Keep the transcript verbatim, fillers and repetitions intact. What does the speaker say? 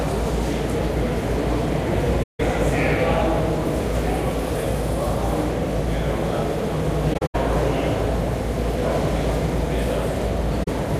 (no speech)